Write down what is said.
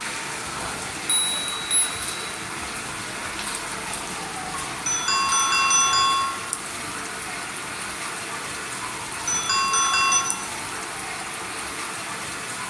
(no speech)